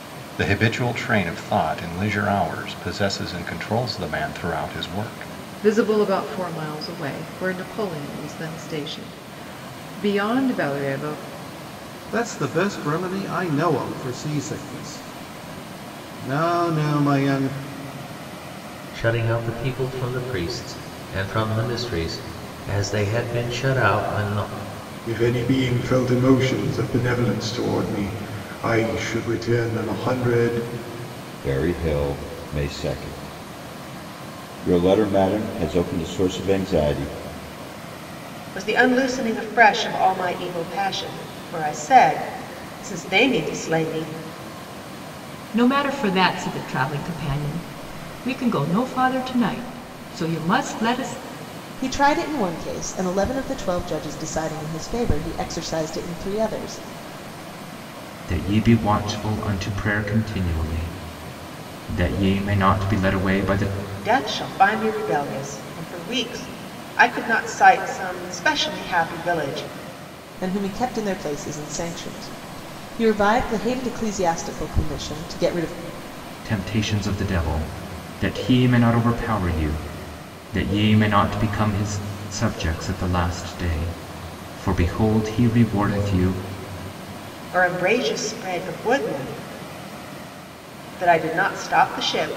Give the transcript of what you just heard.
The habitual train of thought in leisure hours possesses and controls the man throughout his work. Visible about 4 miles away, where Napoleon was then stationed. Beyond Balarevo. That's the best remedy I know of for seasickness. No, my young... Shutting out the people from the priests and from the mysteries, as they had been shut out when the... If any being felt emotions of benevolence toward me, I should return them 100... Berry Hill, May 2nd. Your letter, madam, has opened a source of anxiety. Was the unloosening afresh of all my evil passion, where I said, since they mean to slay me. No matter for that, said the traveling companion. We can go no farther tonight, so you must let us... He tried it in one case, and 11 of the 12 judges deciding in his favor, he exercised it in 3 others. That ye be watchful unto prayer continually, that ye may not be led away by the... Death shall find me rebellious, and for weeks I could not sight some specially happy village, and whom he kept in their places and sanctioned. He revived the hated ecclesiastical commission to get rid of temptations of the devil, that he may not overpower you, that ye may not become his subjects at the last day. For behold, he rewardeth you. Or umbrageous sprig of woodland, that I did not stop the ship,